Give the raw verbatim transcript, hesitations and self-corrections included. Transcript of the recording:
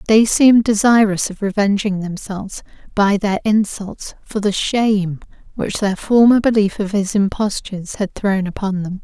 They seemed desirous of revenging themselves by their insults for the shame which their former belief of his impostures had thrown upon them.